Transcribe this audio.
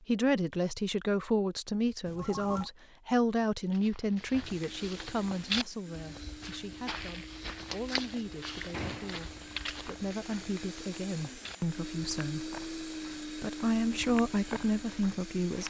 He dreaded lest he should go forwards to meet her, with his arms held out in mute entreaty that she would come and nestle there, as she had done, all unheeded the day before, but never unheeded again. Think of you so. But I am sure I could never think of you as